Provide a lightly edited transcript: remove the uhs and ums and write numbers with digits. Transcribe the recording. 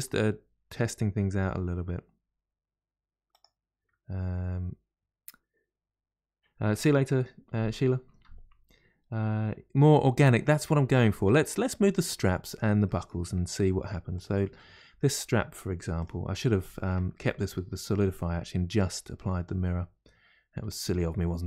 just testing things out a little bit. See you later, Sheila. More organic, that's what I'm going for. Let's move the straps and the buckles and see what happens. So this strap, for example, I should have kept this with the Solidify actually and just applied the mirror. That was silly of me, wasn't it?